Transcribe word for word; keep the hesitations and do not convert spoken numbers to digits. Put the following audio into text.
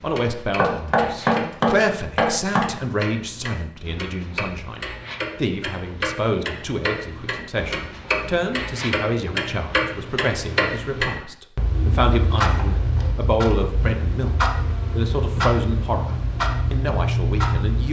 On a west-bound course, Claire Fenwick sat and raged silently in the June sunshine. The thief, having disposed of two eggs in quick succession, turned to see how his young charge was progressing with his repast, and found him eyeing a bowl of bread and milk with a sort of frozen horror. "You know I shall weaken, and you